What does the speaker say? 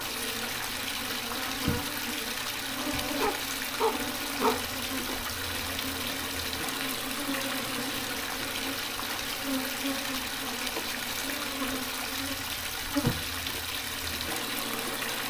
(no speech)